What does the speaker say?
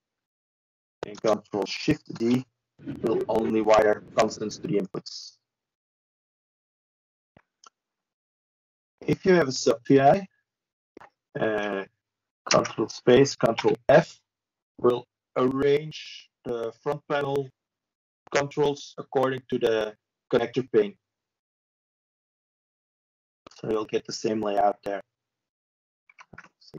and Control-Shift-D will only wire constants to the inputs. If you have a sub-PI, Control-Space, Control-F will arrange the front panel controls according to the connector pane. So you'll get the same layout there. So